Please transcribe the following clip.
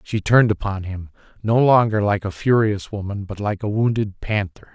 She turned upon him, no longer like a furious woman, but like a wounded panther.